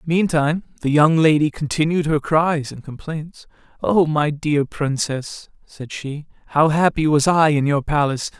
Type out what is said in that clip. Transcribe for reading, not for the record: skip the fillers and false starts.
Meantime, the young lady continued her cries and complaints. "Oh, my dear princess," said she, "how happy was I in your palace,